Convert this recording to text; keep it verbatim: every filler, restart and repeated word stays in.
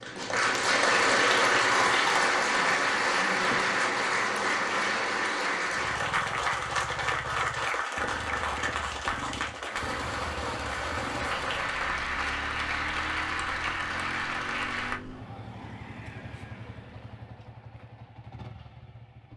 (no speech)